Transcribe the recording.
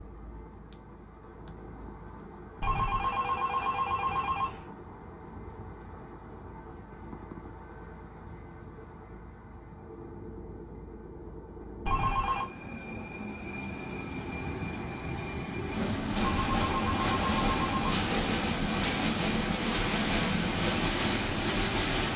(no speech)